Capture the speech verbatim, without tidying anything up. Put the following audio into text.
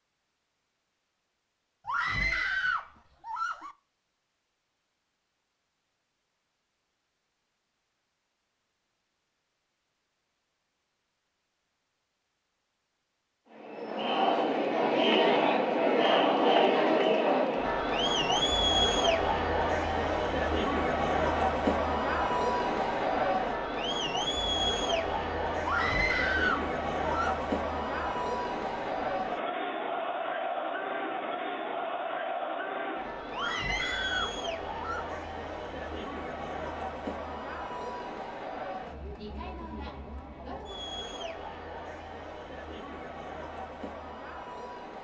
(no speech)